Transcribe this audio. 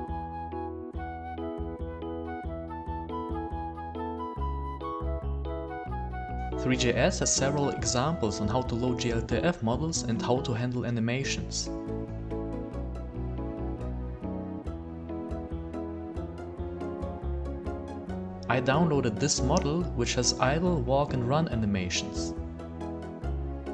Three.js has several examples on how to load GLTF models and how to handle animations. I downloaded this model, which has idle, walk and run animations.